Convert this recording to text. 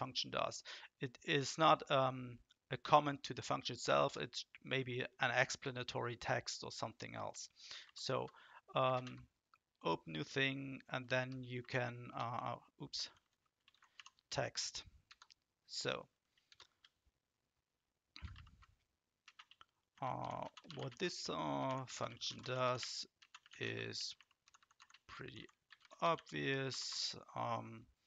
function does. It is not a comment to the function itself. It's maybe an explanatory text or something else. So open new thing, and then you can text. So what this function does is pretty obvious.